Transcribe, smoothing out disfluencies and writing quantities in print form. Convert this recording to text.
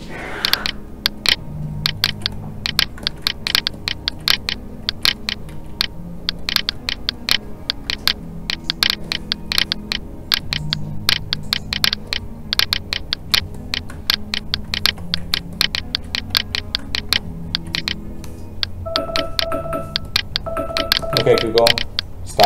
Okay, keep going.